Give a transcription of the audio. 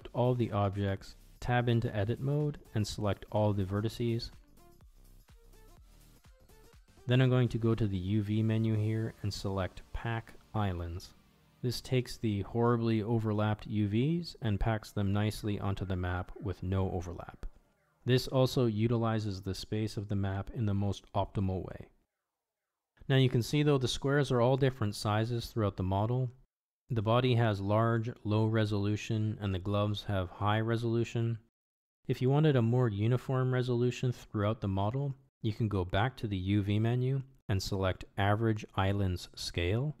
all the objects, tab into edit mode and select all the vertices. Then I'm going to go to the UV menu here and select Pack Islands. This takes the horribly overlapped UVs and packs them nicely onto the map with no overlap. This also utilizes the space of the map in the most optimal way. Now you can see though the squares are all different sizes throughout the model. The body has large, low resolution, and the gloves have high resolution. If you wanted a more uniform resolution throughout the model, you can go back to the UV menu and select Average Islands Scale.